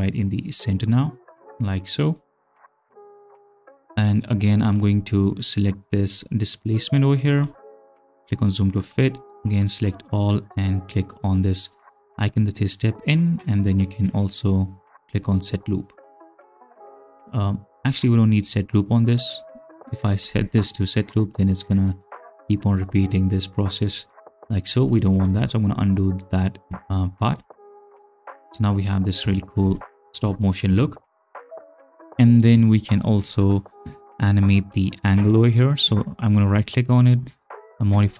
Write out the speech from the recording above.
right in the center now, like so. And again, I'm going to select this displacement over here, click on zoom to fit, again select all and click on this icon that says step in, and then you can also click on set loop. Actually we don't need set loop on this. If I set this to set loop, then it's gonna keep on repeating this process like so. We don't want that, so I'm gonna undo that part. So now we have this really cool stop motion look. And then we can also animate the angle over here. So I'm going to right click on it and modify